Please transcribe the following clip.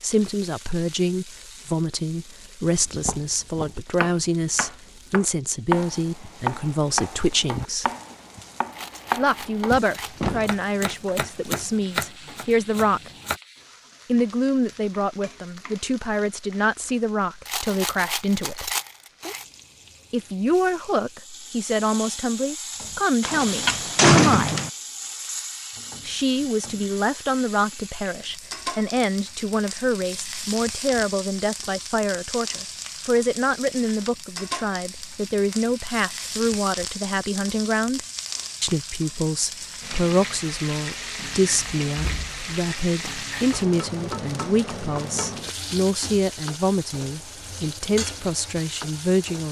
Symptoms are purging, vomiting, restlessness followed by drowsiness, insensibility, and convulsive twitchings. "Look, you lubber!" cried an Irish voice that was Smee's. "Here's the rock." In the gloom that they brought with them, the two pirates did not see the rock till they crashed into it. "If you are Hook," he said almost humbly, "come tell me, who am I?" She was to be left on the rock to perish, an end to one of her race more terrible than death by fire or torture. For is it not written in the book of the tribe that there is no path through water to the happy hunting ground? Of pupils, paroxysmal, dyspnea, rapid, intermittent and weak pulse, nausea and vomiting, intense prostration verging on